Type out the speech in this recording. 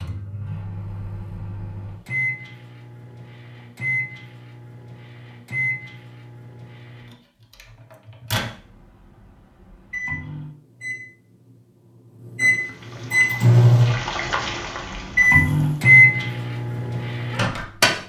(no speech)